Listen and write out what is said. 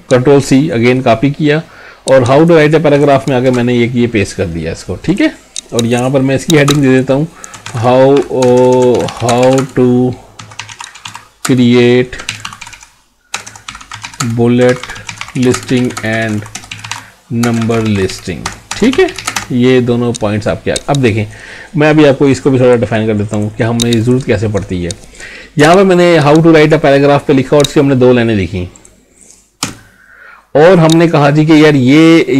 Ctrl+C again copy किया और how to right a paragraph में आगे मैंने ये पेस्ट कर दिया इसको, ठीक है। और यहाँ पर मैं इसकी हेडिंग दे देता हूँ how to create bullet listing and number listing, ठीक है। ये दोनों पॉइंट्स आपके। अब देखें मैं अभी आपको इसको भी थोड़ा डिफाइन कर देता हूँ कि हमें ज़रूरत कैसे पड़ती है। यहाँ पर मैंने how to right a paragraph पे लिखा और उसकी हमने 2 लाइनें लिखी और हमने कहा जी कि यार ये